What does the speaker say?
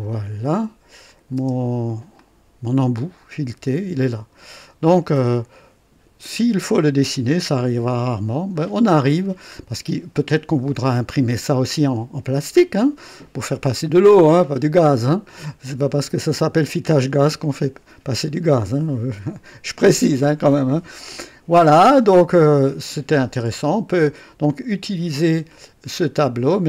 Voilà, mon embout fileté, il est là. Donc, s'il faut le dessiner, ça arrivera rarement, ben, on arrive, parce que peut-être qu'on voudra imprimer ça aussi en plastique, hein, pour faire passer de l'eau, hein, pas du gaz. Hein. C'est pas parce que ça s'appelle fitage gaz qu'on fait passer du gaz. Hein. Je précise hein, quand même. Hein. Voilà, donc c'était intéressant. On peut donc utiliser ce tableau.